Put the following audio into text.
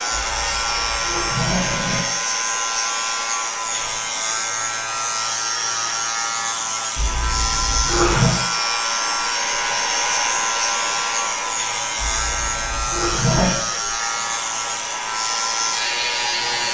(no speech)